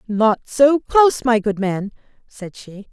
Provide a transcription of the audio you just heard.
"Not so close, my good man," said she.